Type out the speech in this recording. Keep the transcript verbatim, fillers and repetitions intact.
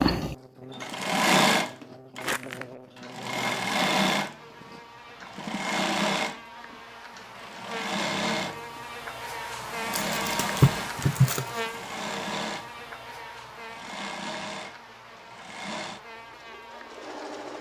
(no speech)